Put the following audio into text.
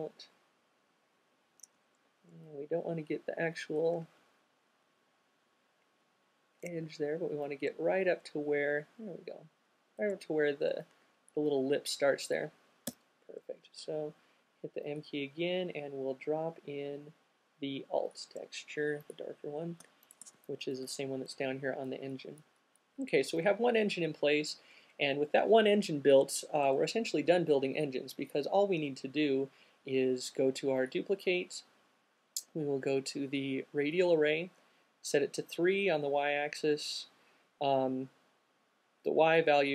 don't want to get the actual edge there, but we want to get right up to where, there we go, right up to where the little lip starts there. Perfect. So hit the M key again, and we'll drop in the alt texture, the darker one, which is the same one that's down here on the engine. Okay, so we have one engine in place, and with that one engine built, we're essentially done building engines, because all we need to do is go to our duplicate. We will go to the radial array, set it to 3 on the y-axis. The y value